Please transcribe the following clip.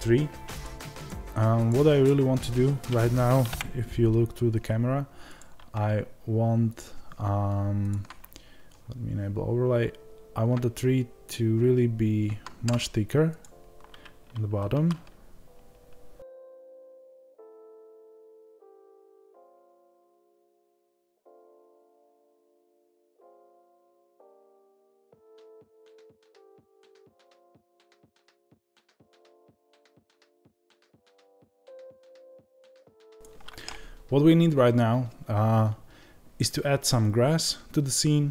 3. What I really want to do right now, if you look through the camera, I want, let me enable overlay. I want the tree to really be much thicker in the bottom. What we need right now is to add some grass to the scene.